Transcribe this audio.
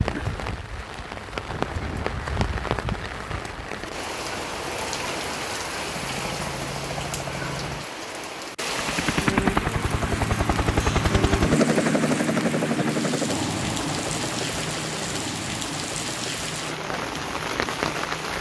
(no speech)